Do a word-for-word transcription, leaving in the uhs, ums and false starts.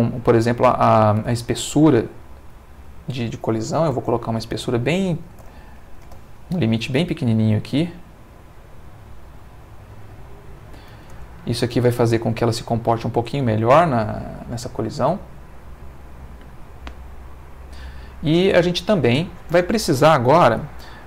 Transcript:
por exemplo, a, a espessura de, de colisão. Eu vou colocar uma espessura bem, um limite bem pequenininho aqui. Isso aqui vai fazer com que ela se comporte um pouquinho melhor na, nessa colisão. E a gente também vai precisar agora